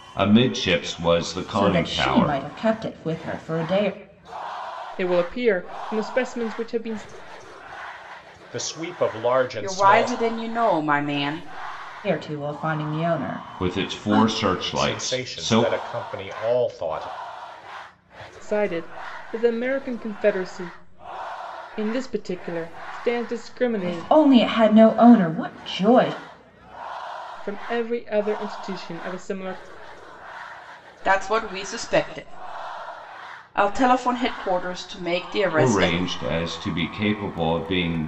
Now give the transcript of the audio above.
Amidships was the conning tower. So that she might have kept it with her for a day. They will appear in the specimens which have been... The sweep of large and small... You're wiser than you know, my man. Here too while finding the owner. With its 4 searchlights. Sensations that accompany all thought. Decided that the American Confederacy, in this particular, stands discriminated. If only it had no owner, what joy! From every other institution of a similar... That's what we suspected. I'll telephone headquarters to make the arrest. Arranged as to be capable of being